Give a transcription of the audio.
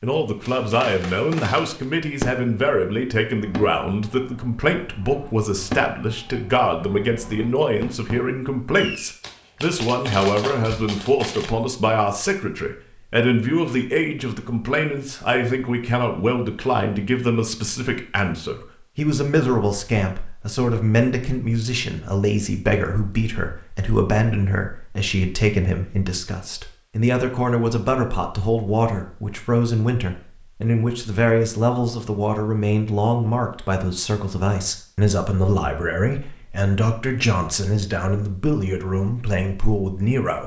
In all the clubs I have known, the house committees have invariably taken the ground that the complaint book was established to guard them against the annoyance of hearing complaints. This one, however, has been forced upon us by our secretary, and in view of the age of the complainants, I think we cannot well decline to give them a specific answer." He was a miserable scamp, a sort of mendicant musician, a lazy beggar who beat her, and who abandoned her as she had taken him in disgust. In the other corner was a butter pot to hold water which froze in winter, and in which the various levels of the water remained long marked by those circles of ice. "Is up in the library, and Dr. Johnson is down in the billiard room playing pool with Nero,"